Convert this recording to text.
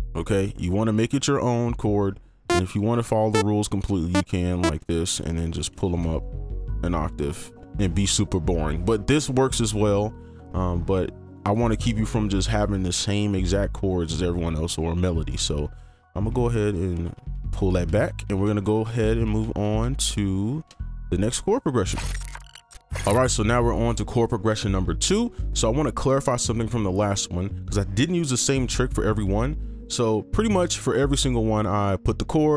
Okay, you want to make it your own chord, and if you want to follow the rules completely, you can, like this, and then just pull them up an octave and be super boring. But this works as well, but I want to keep you from just having the same exact chords as everyone else or a melody. So I'm gonna go ahead and pull that back, and we're gonna go ahead and move on to the next chord progression. All right, so now we're on to chord progression number 2. So I want to clarify something from the last one, because I didn't use the same trick for every one. So pretty much for every single one, I put the chord,